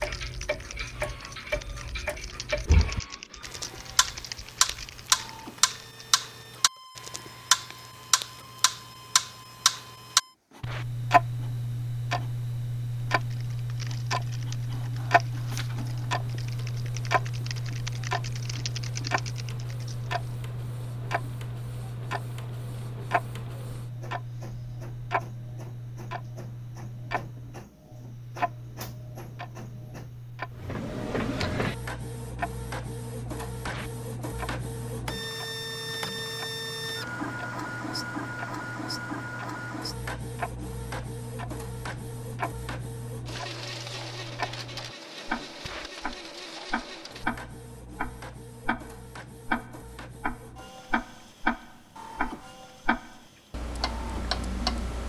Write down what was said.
(no speech)